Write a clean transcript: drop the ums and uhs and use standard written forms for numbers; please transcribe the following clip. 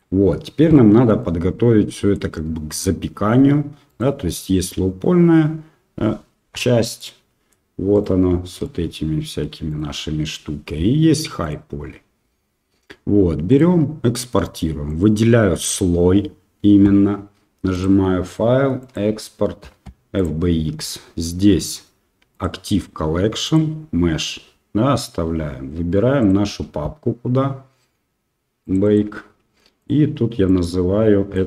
Вот, теперь нам надо подготовить все это как бы к запеканию, да, то есть есть лоупольная часть, вот она с вот этими всякими нашими штуками, и есть хай-поли. Вот, берем, экспортируем, выделяю слой именно, нажимаю файл, экспорт, FBX, здесь Active Collection, Mesh, да, оставляем, выбираем нашу папку, куда, Bake. И тут я называю